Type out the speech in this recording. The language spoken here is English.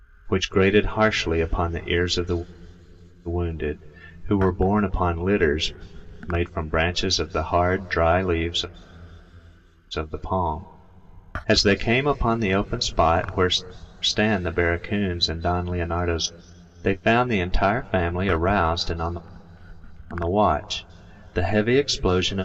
which grated harshly upon the ears of the wounded, who were borne upon litters made from branches of the hard, dry leaves of the palm. As they came upon the open spot where stand the barracoons and Don Leonardo's, they found the entire family aroused and on the watch. The heavy explosion